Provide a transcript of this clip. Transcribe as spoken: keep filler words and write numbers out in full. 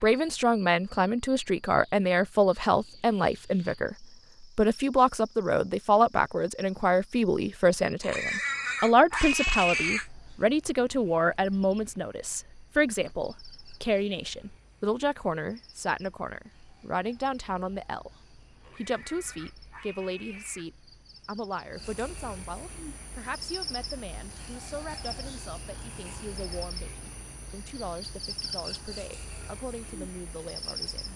Brave and strong men climb into a streetcar, and they are full of health and life and vigor. But a few blocks up the road, they fall out backwards and inquire feebly for a sanitarium. A large principality, ready to go to war at a moment's notice. For example, Carrie Nation. Little Jack Horner sat in a corner, riding downtown on the L. He jumped to his feet, gave a lady his seat. I'm a liar, but don't it sound well? Perhaps you have met the man who is so wrapped up in himself that he thinks he is a warm baby. From two dollars to fifty dollars per day, according to the mood the landlord is in.